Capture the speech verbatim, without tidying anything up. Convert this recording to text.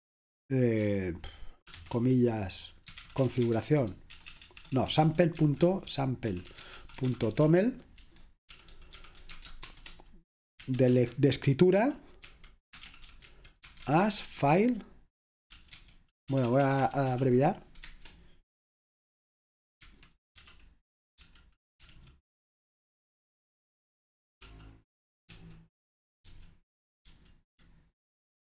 eh, comillas, configuración, no, sample.sample.toml de, de escritura as file, bueno, voy a, a abreviar,